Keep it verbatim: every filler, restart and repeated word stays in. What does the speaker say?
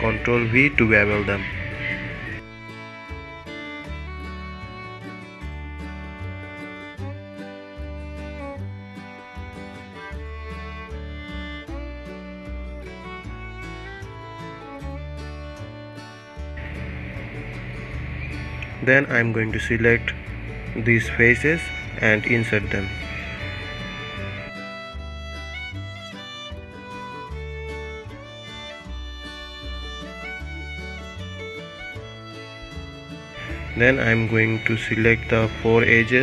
control V to label them. Then I am going to select these faces and insert them. Then I am going to select the four edges